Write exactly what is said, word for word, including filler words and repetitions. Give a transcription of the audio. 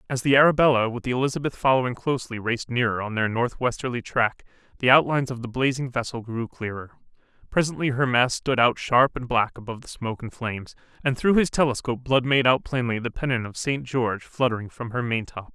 As the Arabella, with the Elizabeth following closely, raced nearer on their northwesterly track, the outlines of the blazing vessel grew clearer. Presently her mast stood out sharp and black above the smoke and flames, and through his telescope Blood made out plainly the pennon of Saint George fluttering from her maintop.